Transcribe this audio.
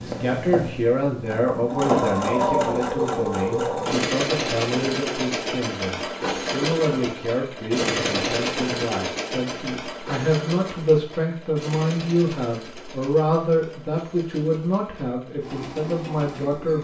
Scattered here and there over their native little domain, we saw the families of these children, similarly carefree and content with life. Said he, "I have not the strength of mind you have, or rather that which you would not have if instead of my daughter